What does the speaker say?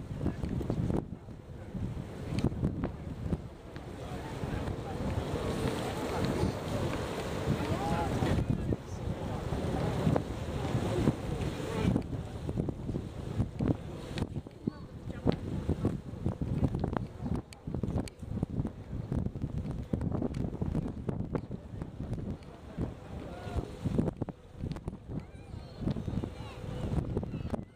(no speech)